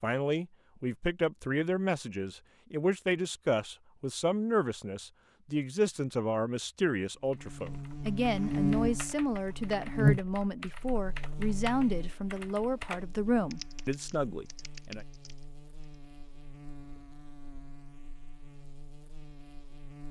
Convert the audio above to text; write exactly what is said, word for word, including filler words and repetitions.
Finally, we've picked up three of their messages in which they discuss, with some nervousness, the existence of our mysterious ultrophone. Again, a noise similar to that heard a moment before resounded from the lower part of the room. It's snugly, and I